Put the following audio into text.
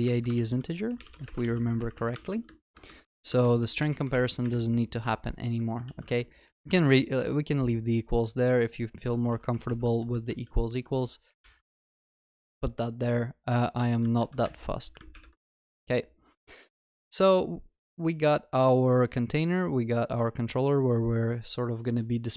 The ID is integer, if we remember correctly. So the string comparison doesn't need to happen anymore, okay? We can leave the equals there if you feel more comfortable with the equals. Put that there. I am not that fussed. Okay, so we got our container, we got our controller where we're sort of going to be